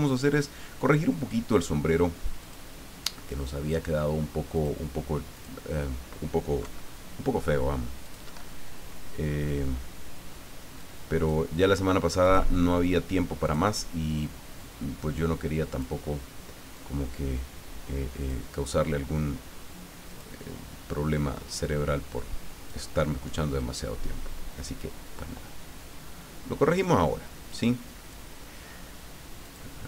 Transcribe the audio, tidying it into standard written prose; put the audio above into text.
vamos a hacer es corregir un poquito el sombrero, que nos había quedado un poco feo, vamos. Pero ya la semana pasada no había tiempo para más y pues yo no quería tampoco como que causarle algún problema cerebral por estarme escuchando demasiado tiempo. Así que pues nada, lo corregimos ahora, ¿sí?